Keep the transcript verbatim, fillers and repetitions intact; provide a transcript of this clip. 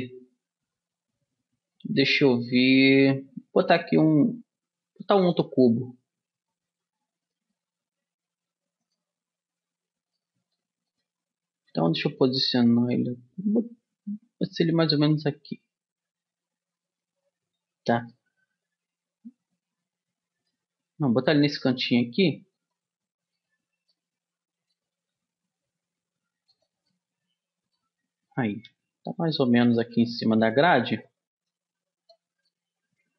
Deixa eu ver. Vou botar aqui um. Vou botar um outro cubo. Então deixa eu posicionar ele. Vou botar ele mais ou menos aqui. Tá. Não, vou botar ele nesse cantinho aqui. Aí. Tá mais ou menos aqui em cima da grade.